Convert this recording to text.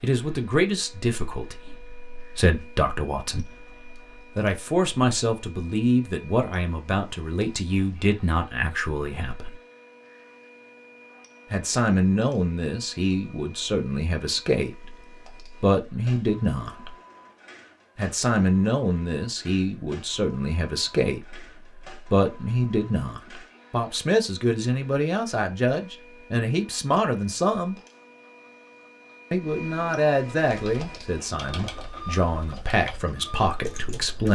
"It is with the greatest difficulty," said Dr. Watson, "that I force myself to believe that what I am about to relate to you did not actually happen." Had Simon known this, he would certainly have escaped, but he did not. Had Simon known this, he would certainly have escaped, but he did not. "Pop Smith's as good as anybody else, I judge, and a heap smarter than some." "But not exactly," said Simon, drawing a pack from his pocket to explain.